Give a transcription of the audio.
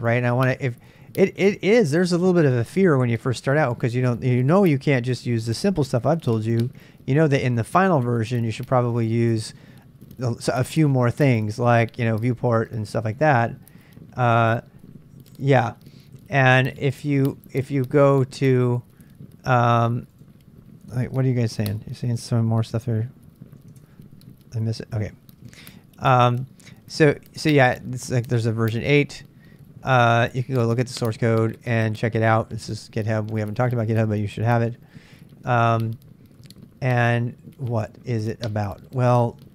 right? And I want to, if it is, there's a little bit of a fear when you first start out, because you know you can't just use the simple stuff I've told you. You know that in the final version you should probably use a few more things, like, you know, viewport and stuff like that. Yeah, and if you go to like, what are you guys saying? You're saying some more stuff here? I miss it. Okay. So yeah, it's like there's a version 8. You can go look at the source code and check it out. This is GitHub. We haven't talked about GitHub, but you should have it. And what is it about? Well,